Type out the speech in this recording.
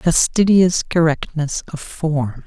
fastidious correctness of form.